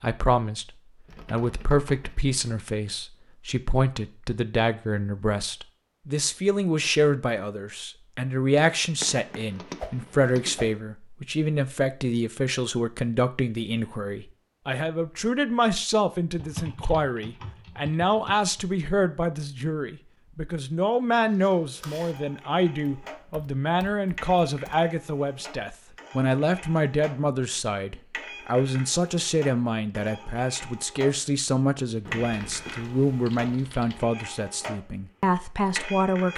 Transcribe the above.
I promised, and with perfect peace in her face, she pointed to the dagger in her breast. This feeling was shared by others, and a reaction set in Frederick's favor, which even affected the officials who were conducting the inquiry. I have obtruded myself into this inquiry, and now ask to be heard by this jury, because no man knows more than I do of the manner and cause of Agatha Webb's death. When I left my dead mother's side, I was in such a state of mind that I passed with scarcely so much as a glance the room where my newfound father sat sleeping. Path past waterworks